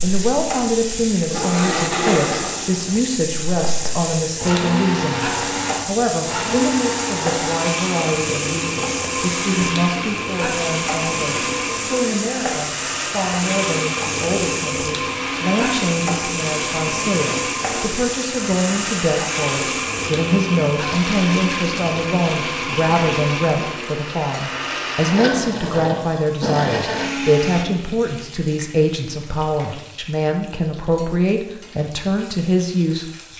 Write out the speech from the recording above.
In the well-founded opinion of some recent critics, this usage rests on a mistaken reason. However, in the midst of this wide variety of uses, the student must be forewarned anyway. For in America, far more than in older countries, land changes hands by sale, the purchaser going into debt for it, getting his note and paying interest on the loan rather than rent for the farm. As men seek to gratify their desires, they attach importance to these agents of power, which man can appropriate and turn to his use